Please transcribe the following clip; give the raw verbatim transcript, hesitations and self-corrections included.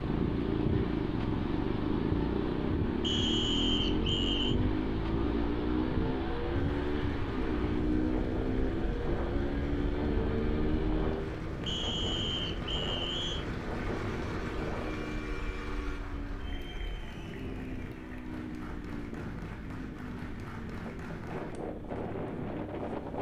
(no speech)